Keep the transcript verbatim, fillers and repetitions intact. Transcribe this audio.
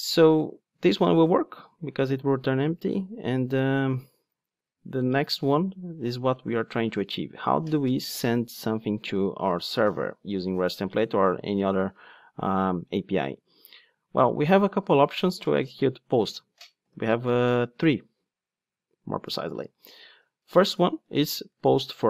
So this one will work because it will return empty, and um, the next one is what we are trying to achieve. How do we send something to our server using REST template or any other um, A P I? Well, we have a couple options to execute post. We have uh, three, more precisely. First one is post for